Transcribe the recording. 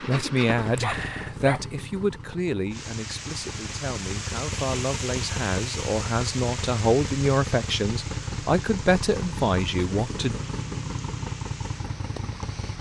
Let me add that if you would clearly and explicitly tell me how far Lovelace has or has not a hold in your affections, I could better advise you what to do.